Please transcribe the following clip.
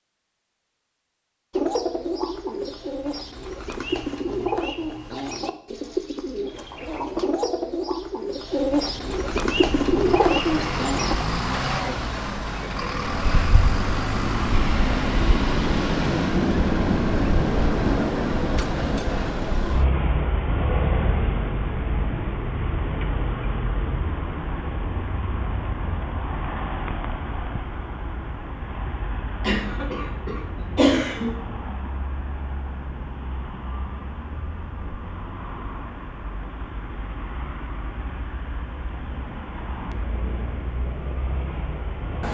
(no speech)